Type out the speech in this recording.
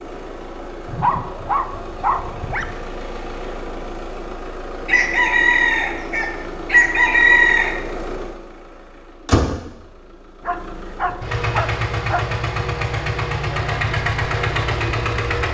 (no speech)